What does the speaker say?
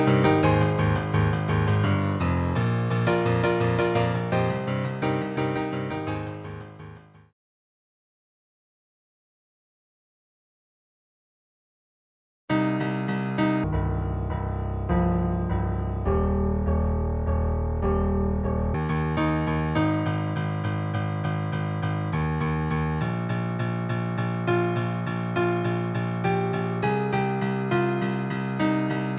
(no speech)